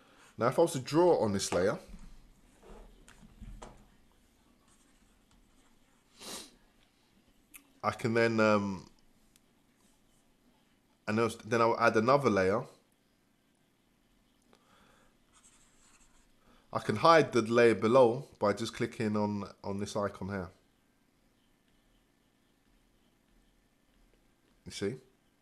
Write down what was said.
Now if I was to draw on this layer, I can then I'll add another layer. I can hide the layer below by just clicking on this icon here. You see?